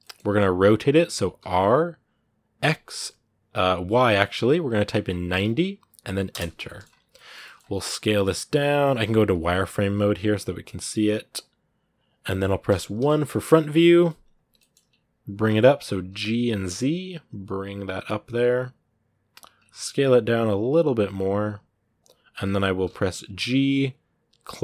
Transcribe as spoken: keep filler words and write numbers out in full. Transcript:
We're going to rotate it. So R, X, uh, Y actually, we're going to type in ninety and then enter. We'll scale this down. I can go to wireframe mode here so that we can see it. And then I'll press one for front view. Bring it up. So G and Z, bring that up there. Scale it down a little bit more. And then I will press G,